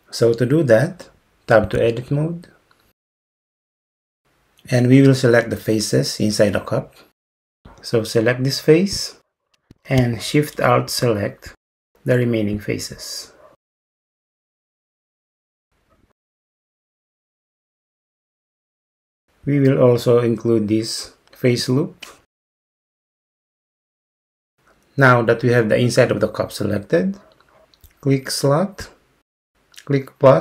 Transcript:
So to do that, tap to edit mode. And we will select the faces inside the cup. So select this face and Shift-Alt select the remaining faces. We will also include this face loop. Now that we have the inside of the cup selected, click slot, click plus